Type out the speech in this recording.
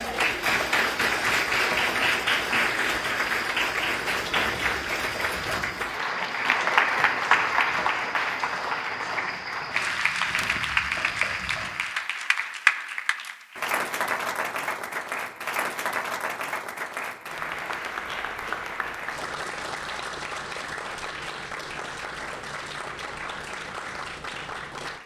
(no speech)